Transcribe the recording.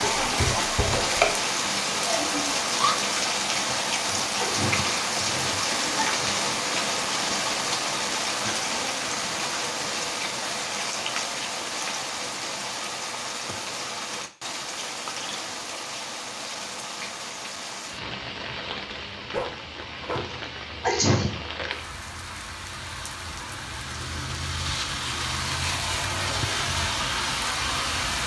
(no speech)